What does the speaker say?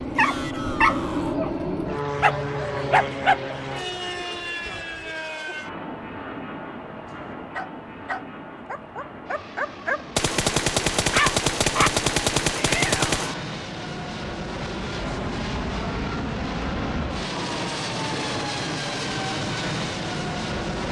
(no speech)